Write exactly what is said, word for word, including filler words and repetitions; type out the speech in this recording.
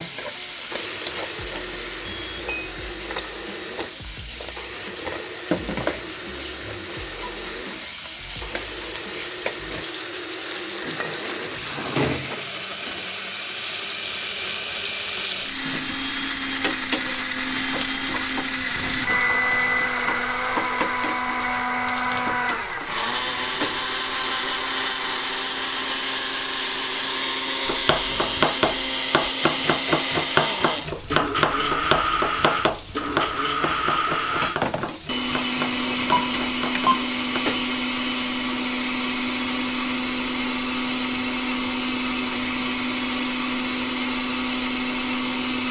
(no speech)